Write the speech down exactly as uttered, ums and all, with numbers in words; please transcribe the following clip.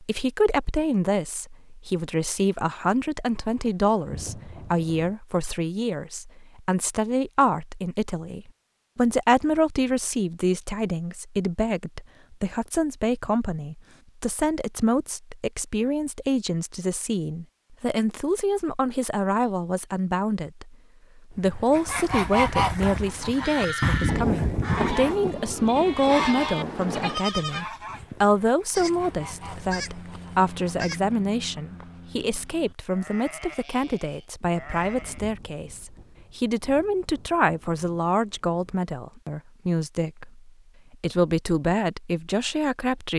If he could obtain this, he would receive one hundred twenty dollars a year for three years and study art in Italy. When the Admiralty received these tidings, it begged the Hudson's Bay Company to send its most experienced agents to the scene. The enthusiasm on his arrival was unbounded. The whole city waited nearly three days for his coming, obtaining a small gold medal from the Academy, although so modest that, after the examination, he escaped from the midst of the candidates by a private staircase. He determined to try for the large gold medal, mused Dick. It will be too bad if Josiah Crabtree